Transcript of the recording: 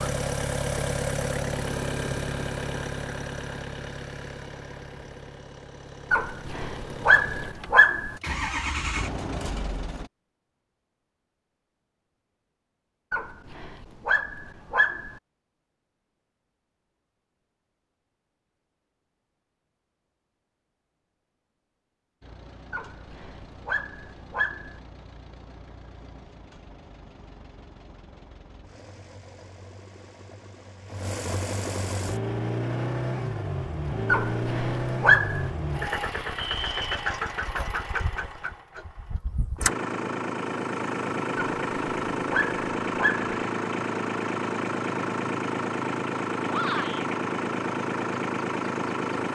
(no speech)